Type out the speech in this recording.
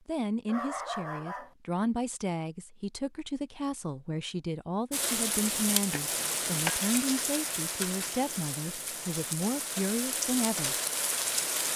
Then, in his chariot, drawn by stags, he took her to the castle, where she did all that she had been commanded, and returned in safety to her stepmother, who was more furious than ever.